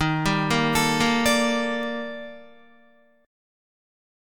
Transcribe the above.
(no speech)